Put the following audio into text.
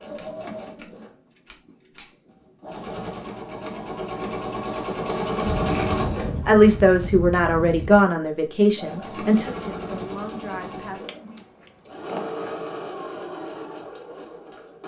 At least those who were not already gone on their vacations, and took him for a long drive past them.